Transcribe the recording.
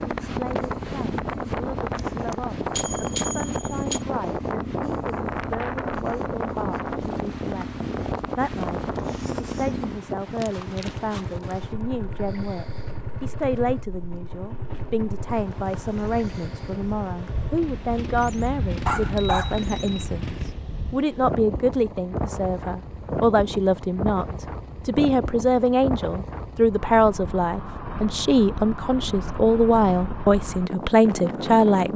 It's like a tent, with its lavabo, and the sun shines bright, and he with his burning white old bath under his breast. That night he stationed himself early near the foundry where she knew Jem worked. He stayed later than usual, being detained by some arrangements for the morrow. Who would then guard Mary, with her love and her innocence? Would it not be a goodly thing to serve her, although she loved him not? To be her preserving angel through the perils of life, and she unconscious all the while, voice into a plaintive, childlike